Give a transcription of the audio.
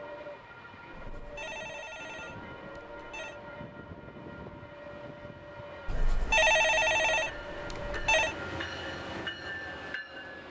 (no speech)